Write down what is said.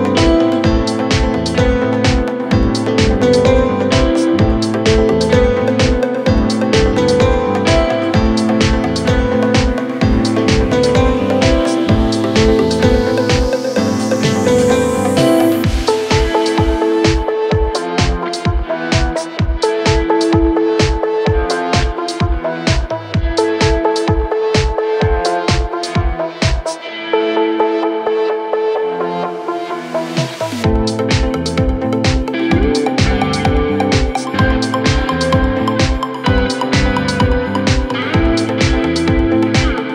(no speech)